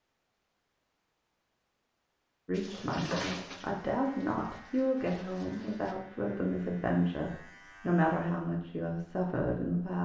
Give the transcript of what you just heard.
Reached myself, I doubt not you will get home without further misadventure, no matter how much you have suffered in the past.